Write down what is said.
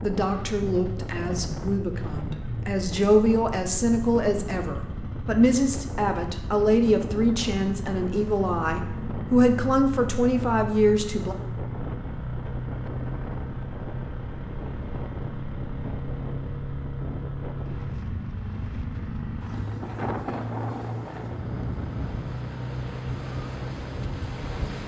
The doctor looked as rubicund, as jovial, as cynical as ever. But Mrs. Abbott, a lady of 3 chins and an evil eye, who had clung for 25 years to